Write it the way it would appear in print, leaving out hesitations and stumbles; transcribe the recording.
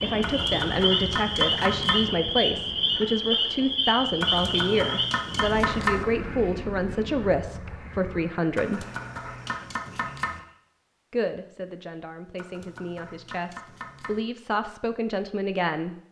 If I took them and were detected, I should lose my place, which is worth 2,000 francs a year, so that I should be a great fool to run such a risk for 300. Good, said the gendarme, placing his knee on his chest. Believe soft-spoken gentleman again.